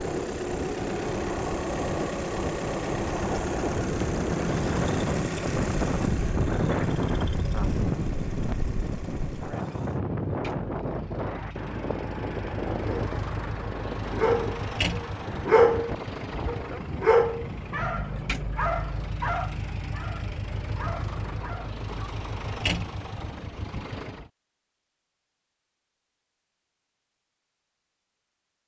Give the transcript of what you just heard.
(no speech)